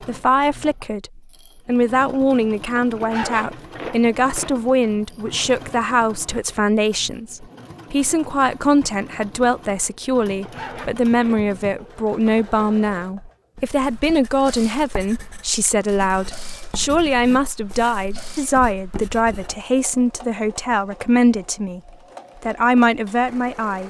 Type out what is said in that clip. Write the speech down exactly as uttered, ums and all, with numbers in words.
The fire flickered, and without warning the candle went out in a gust of wind which shook the house to its foundations. Peace and quiet content had dwelt there securely, but the memory of it brought no balm now. "If there had been a God in heaven," she said aloud, "surely I must have died." I desired the driver to hasten to the hotel recommended to me, that I might avert my eyes